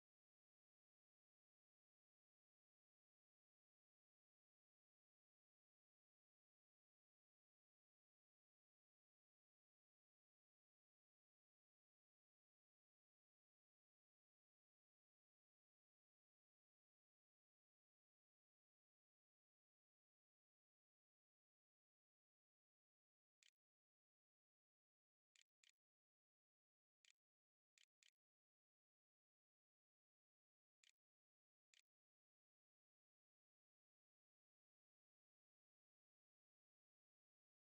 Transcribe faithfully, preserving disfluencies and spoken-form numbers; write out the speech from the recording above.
(no speech)